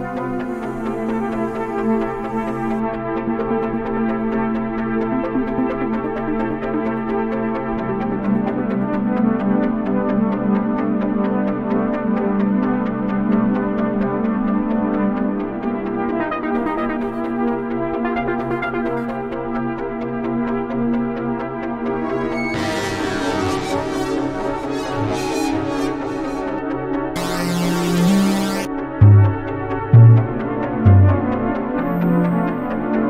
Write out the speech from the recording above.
(no speech)